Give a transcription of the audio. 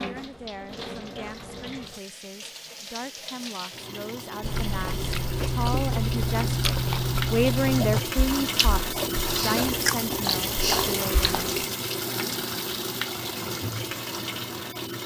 Here and there, from damp springy places, dark hemlocks rose out of the mass, tall and majestic, wavering their plumy tops, giant sentinels below them.